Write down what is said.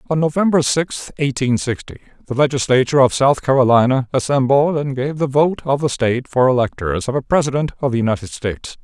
On November 6, 1860, the legislature of South Carolina assembled and gave the vote of the state for electors of a President of the United States.